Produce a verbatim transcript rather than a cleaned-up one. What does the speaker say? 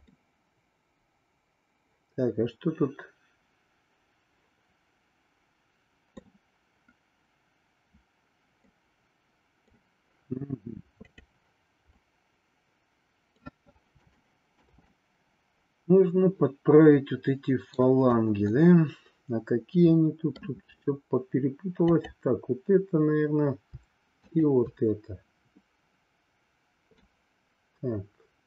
Так, а что тут? Нужно подправить вот эти фаланги, да? А какие они тут? Тут все перепуталось. Так, вот это, наверное, и вот это. Так,